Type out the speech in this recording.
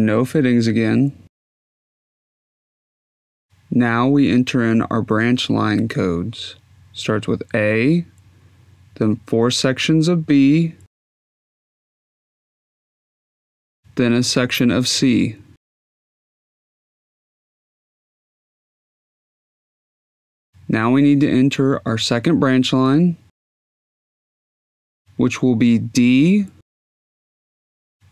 No fittings again. Now we enter in our branch line codes. Starts with A, then 4 sections of B, then a section of C. Now we need to enter our second branch line, which will be D,